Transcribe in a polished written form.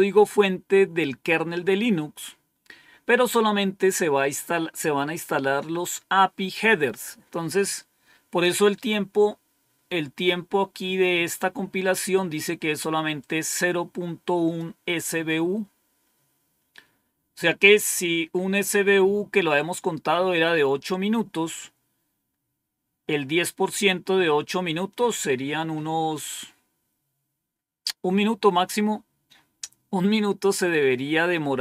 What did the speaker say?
código fuente del kernel de Linux, pero solamente se van a instalar los API headers. Entonces, por eso el tiempo aquí de esta compilación dice que es solamente 0.1 SBU. O sea que si un SBU que lo habíamos contado era de 8 minutos, el 10% de 8 minutos serían unos 1 minuto máximo. 1 minuto se debería demorar